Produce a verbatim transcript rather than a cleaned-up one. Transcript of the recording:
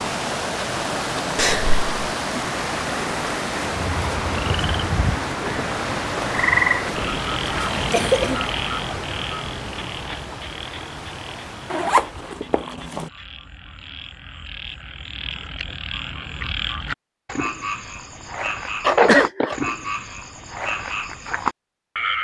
(no speech)